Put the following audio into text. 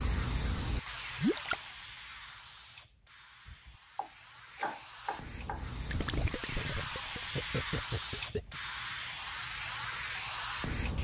(no speech)